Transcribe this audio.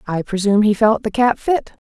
I presume he felt the cap fit.